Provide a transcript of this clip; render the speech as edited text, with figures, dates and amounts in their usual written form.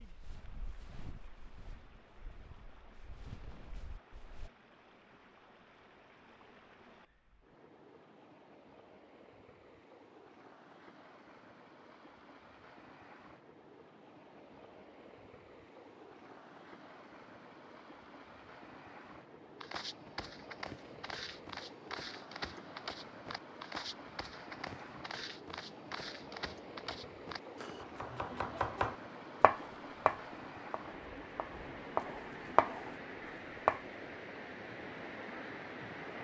(no speech)